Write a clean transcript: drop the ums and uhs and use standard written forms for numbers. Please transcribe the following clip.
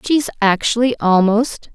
She's actually almost